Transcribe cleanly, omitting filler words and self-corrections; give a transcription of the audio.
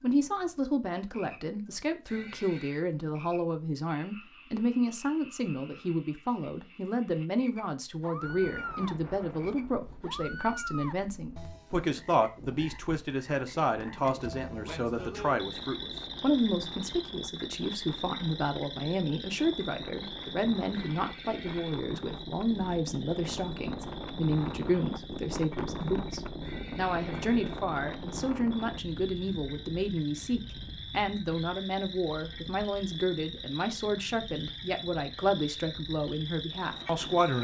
When he saw his little band collected, the scout threw Killdeer into the hollow of his arm, and making a silent signal that he would be followed, he led them many rods toward the rear, into the bed of a little brook which they had crossed in advancing. Quick as thought, the beast twisted his head aside and tossed his antlers so that the try was fruitless. One of the most conspicuous of the chiefs who fought in the Battle of Miami assured the rider the red men could not fight the warriors with long knives and leather stockings, meaning the dragoons with their sabers and boots. Now I have journeyed far, and sojourned much in good and evil with the maiden ye seek, and, though not a man of war, with my loins girded and my sword sharpened, yet would I gladly strike a blow in her behalf. All squadron